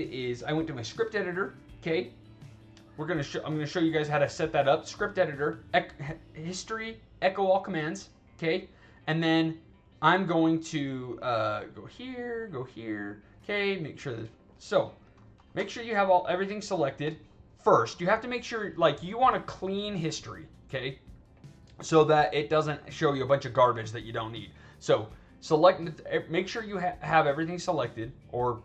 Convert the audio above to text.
is I went to my script editor, okay? I'm gonna show you guys how to set that up. Script editor, history, echo all commands, okay? And then I'm going to go here, okay? Make sure you have everything selected. First, you have to make sure, like, you want a clean history, okay? So that it doesn't show you a bunch of garbage that you don't need. So make sure you have everything selected, or